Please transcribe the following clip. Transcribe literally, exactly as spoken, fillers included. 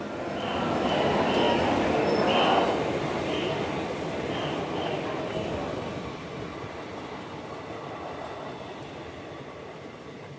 (no speech)